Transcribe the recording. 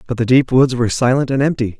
But the deep woods were silent and empty.